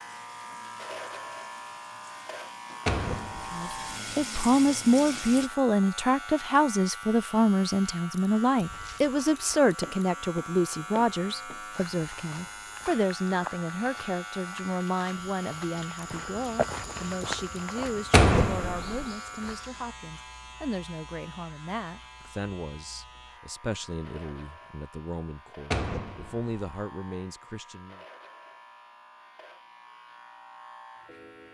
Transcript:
It promised more beautiful and attractive houses for the farmers and townsmen alike. It was absurd to connect her with Lucy Rogers, observed Kenneth, for there's nothing in her character to remind one of the unhappy girl. The most she can do is transport our movements to Mr. Hopkins, and there's no great harm in that. Then was, especially in Italy and at the Roman court, if only the heart remains Christian.